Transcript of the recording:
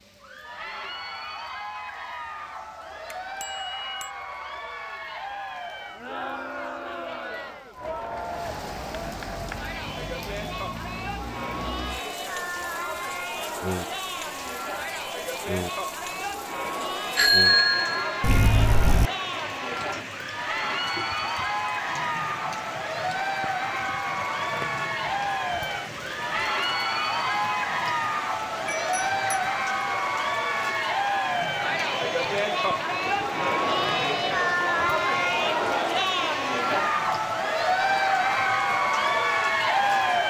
(no speech)